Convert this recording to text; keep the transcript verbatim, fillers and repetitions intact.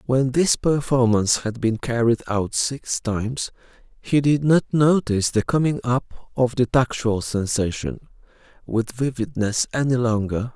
When this performance had been carried out six times, he did not notice the coming up of the tactual sensation with vividness any longer,